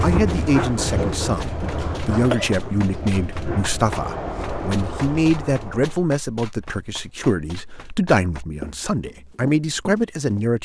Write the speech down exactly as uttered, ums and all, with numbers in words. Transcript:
I had the agent's second son, the younger chap you nicknamed Mustafa, when he made that dreadful mess about the Turkish securities to dine with me on Sunday. I may describe it as a narrative